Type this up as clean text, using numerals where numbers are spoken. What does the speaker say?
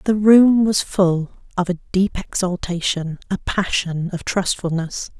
The room was full of a deep exaltation, a passion of trustfulness.